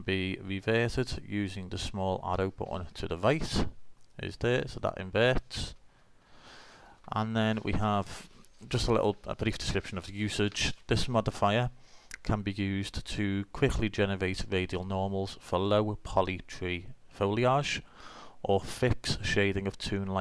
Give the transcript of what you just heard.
be reverted using the small arrow button to the right. Is there, so that inverts. And then we have just a brief description of the usage. This modifier can be used to quickly generate radial normals for low poly tree foliage, or fix shading of toon